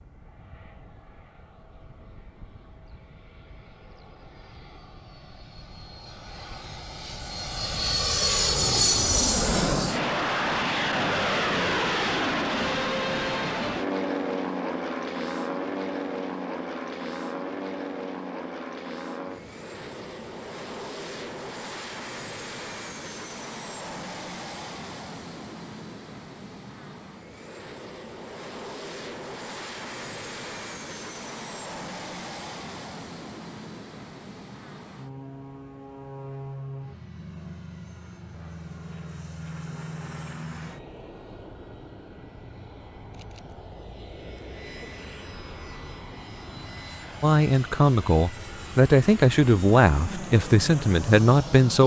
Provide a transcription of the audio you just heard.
And comical, that I think I should have laughed if the sentiment had not been so